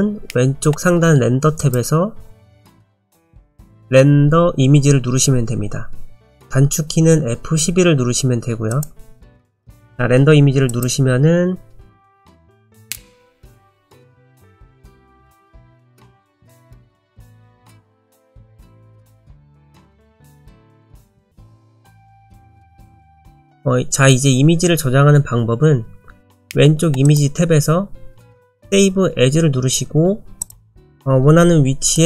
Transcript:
왼쪽 상단 렌더 탭에서 렌더 이미지를 누르시면 됩니다. 단축키는 F12를 누르시면 되고요. 자, 렌더 이미지를 누르시면은 자, 이제 이미지를 저장하는 방법은 왼쪽 이미지 탭에서 Save As를 누르시고 원하는 위치에